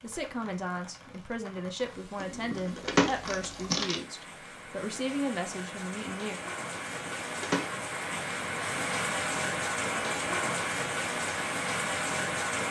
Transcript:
The sick commandant, imprisoned in the ship with one attendant, at first refused, but receiving a message from the mutineer,